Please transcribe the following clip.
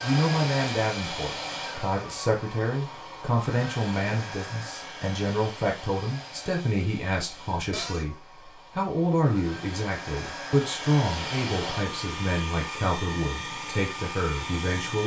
You know my man Davenport, private secretary, confidential man of business, and general factotum?" "Stephanie," he asked cautiously, "how old are you, exactly?" "Would strong, able types of men like Cowperwood take to her eventually?"